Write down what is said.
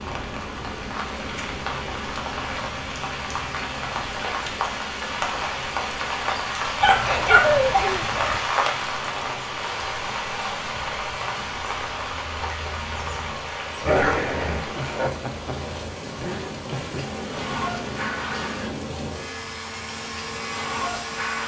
(no speech)